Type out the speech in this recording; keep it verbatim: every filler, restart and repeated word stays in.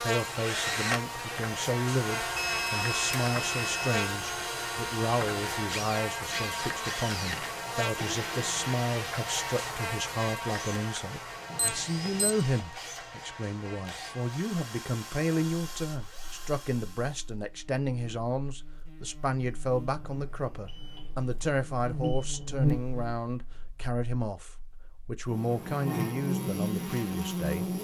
pale face of the monk became so livid, and his smile so strange, that Raoul, whose eyes were still fixed upon him, felt as if this smile had struck to his heart like an insult. "I see you know him," exclaimed the wife, "for you have become pale in your turn." Struck in the breast and extending his arms, the Spaniard fell back on the crupper, and the terrified horse, turning round, carried him off, which were more kindly used than on the previous day.